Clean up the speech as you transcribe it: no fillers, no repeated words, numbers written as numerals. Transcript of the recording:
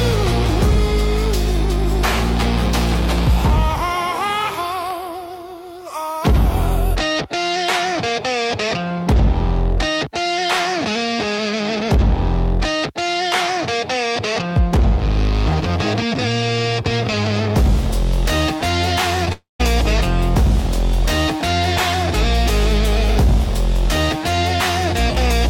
(no speech)